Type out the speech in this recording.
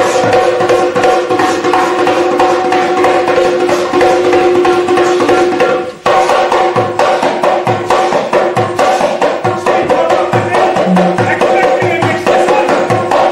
(no speech)